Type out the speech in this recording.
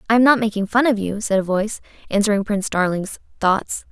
"I'm not making fun of you," said a voice, answering Prince Darling's thoughts.